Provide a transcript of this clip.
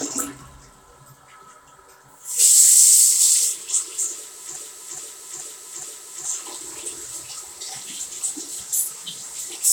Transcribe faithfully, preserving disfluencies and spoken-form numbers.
(no speech)